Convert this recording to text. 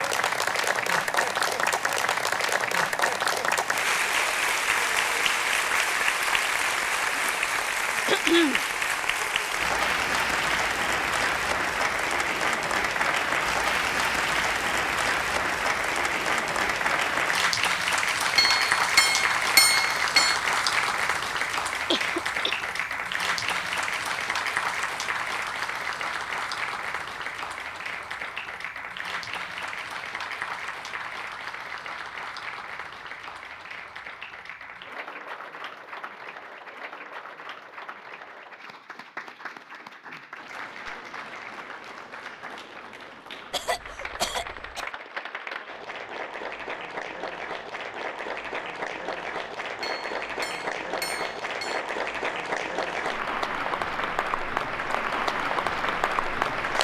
(no speech)